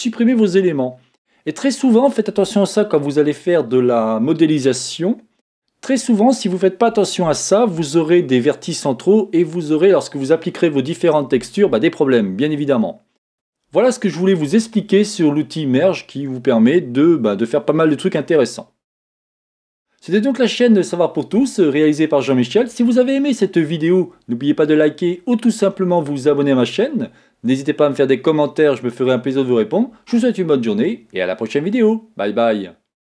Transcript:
supprimer vos éléments. Et très souvent, faites attention à ça quand vous allez faire de la modélisation. Très souvent, si vous ne faites pas attention à ça, vous aurez des vertices centraux et vous aurez, lorsque vous appliquerez vos différentes textures, des problèmes, bien évidemment. Voilà ce que je voulais vous expliquer sur l'outil Merge qui vous permet de faire pas mal de trucs intéressants. C'était donc la chaîne de Savoir pour tous, réalisée par Jean-Michel. Si vous avez aimé cette vidéo, n'oubliez pas de liker ou tout simplement vous abonner à ma chaîne. N'hésitez pas à me faire des commentaires, je me ferai un plaisir de vous répondre. Je vous souhaite une bonne journée et à la prochaine vidéo. Bye bye.